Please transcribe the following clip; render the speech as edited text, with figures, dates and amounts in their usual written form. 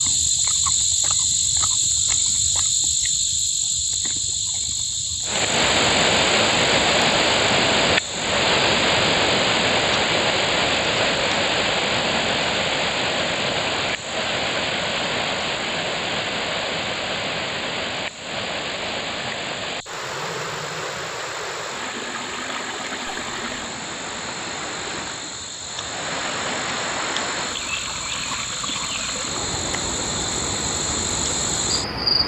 (no speech)